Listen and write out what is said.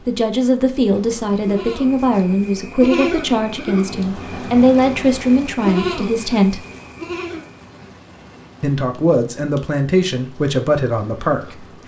The judges of the field decided that the King of Ireland was acquitted of the charge against him, and they led Tristram in triumph to his tent. Hintock Woods and the plantation which abutted on the park.